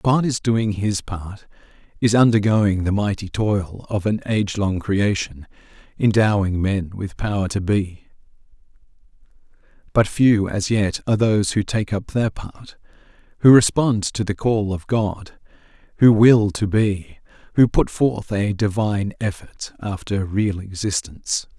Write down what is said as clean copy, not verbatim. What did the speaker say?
God is doing his part, is undergoing the mighty toil of an age-long creation, endowing men with power to be. But few as yet are those who take up their part, who respond to the call of God, who will to be, who put forth a divine effort after real existence.